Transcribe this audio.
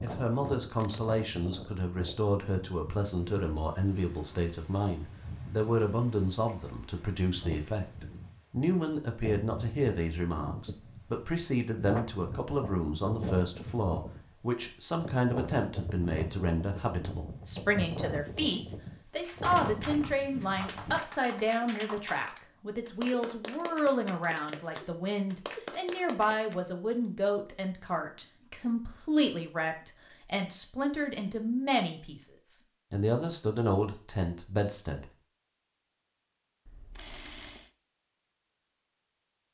If her mother's consolations could have restored her to a pleasanter and more enviable state of mind, there were abundance of them to produce the effect. Newman appeared not to hear these remarks, but preceded them to a couple of rooms on the first floor, which some kind of attempt had been made to render habitable. Springing to their feet, they saw the tin train lying upside down near the track, with its wheels whirling around like the wind, and nearby was a wooden goat and cart, completely wrecked and splintered into many pieces. In the other stood an old tent bedstead.